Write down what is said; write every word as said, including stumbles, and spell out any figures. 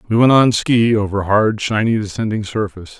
We went on ski over hard, shiny descending surface.